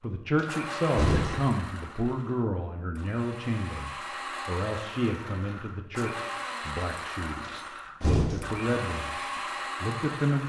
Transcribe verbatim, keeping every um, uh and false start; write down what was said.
For the church itself had come to the poor girl in her narrow chamber, or else she had come into the church in black shoes, looked at the red ones, looked at them